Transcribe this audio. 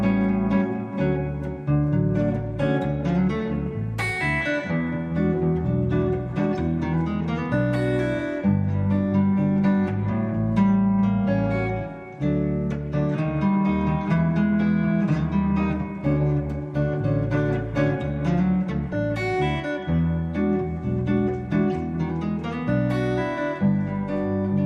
(no speech)